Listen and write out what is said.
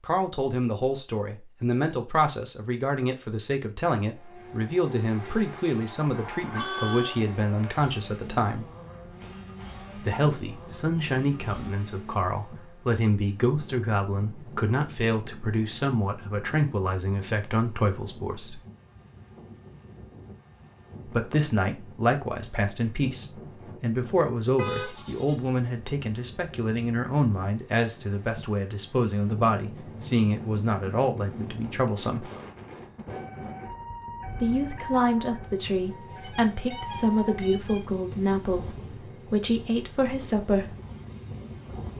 Carl told him the whole story, and the mental process of regarding it for the sake of telling it revealed to him pretty clearly some of the treatment of which he had been unconscious at the time. The healthy, sunshiny countenance of Carl, let him be ghost or goblin, could not fail to produce somewhat of a tranquilizing effect on Teufelsbürst. But this night likewise passed in peace, and before it was over, the old woman had taken to speculating in her own mind as to the best way of disposing of the body, seeing it was not at all likely to be troublesome. The youth climbed up the tree and picked some of the beautiful golden apples, which he ate for his supper.